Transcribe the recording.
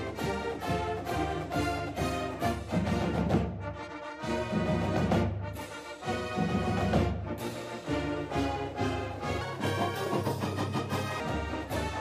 (no speech)